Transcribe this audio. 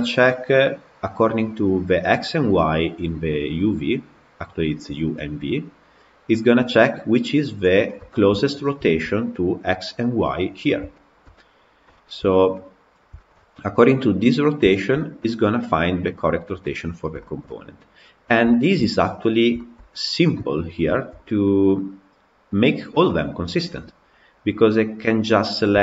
check according to the x and y in the UV, actually it's U and V, it's gonna check which is the closest rotation to x and y here. So according to this rotation, it's gonna find the correct rotation for the component. And this is actually simple here to make all of them consistent, because I can just select